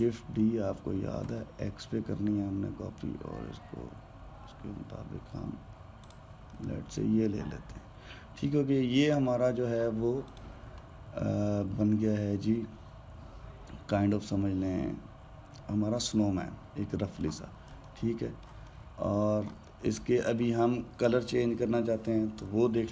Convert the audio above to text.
Shift D आपको याद है एक्स पे करनी है हमने कॉपी, और इसको इसके मुताबिक हम लेट से ये ले लेते हैं। ठीक हो गया, ये हमारा जो है वो बन गया है जी, काइंड ऑफ समझ लें हमारा स्नोमैन एक रफली सा। ठीक है, और इसके अभी हम कलर चेंज करना चाहते हैं तो वो देख